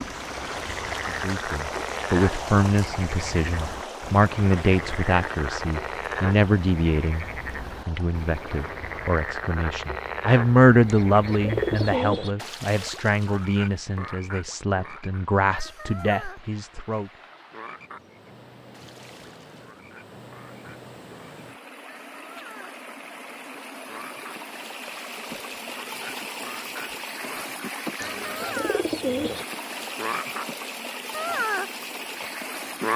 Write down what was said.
briefly, but with firmness and precision, marking the dates with accuracy, and never deviating into invective or exclamation. I have murdered the lovely and the helpless. I have strangled the innocent as they slept and grasped to death his throat.